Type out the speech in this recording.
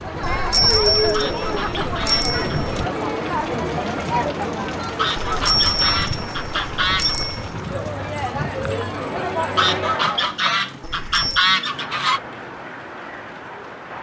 (no speech)